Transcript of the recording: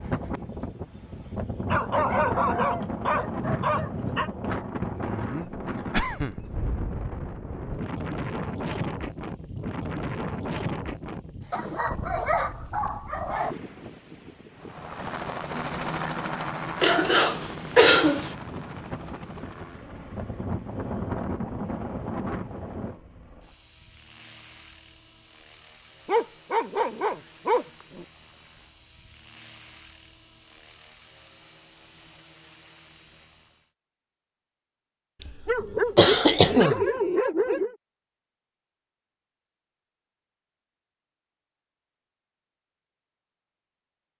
(no speech)